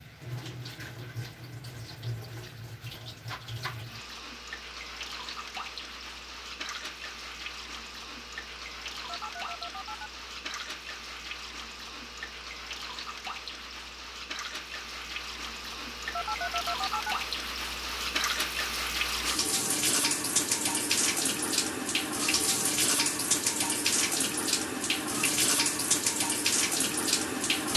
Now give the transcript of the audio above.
(no speech)